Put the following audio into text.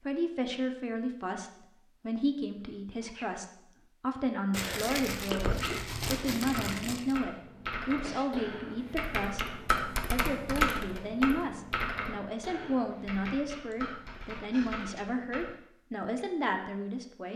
Freddy Fisher fairly fussed when he came to eat his crust, often on the floor with roll, but Big Mother didn't know it. Oops all day to eat the crust. Ever told you, then you must. Now isn't won't the naughtiest word that anyone has ever heard? Now isn't that the rudest way?